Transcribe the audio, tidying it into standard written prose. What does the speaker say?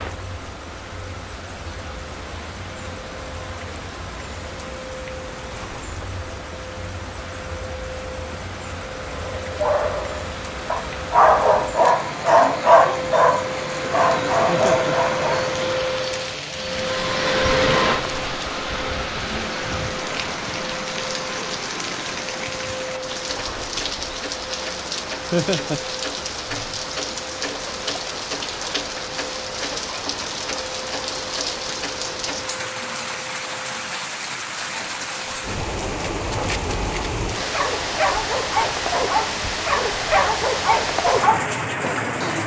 (no speech)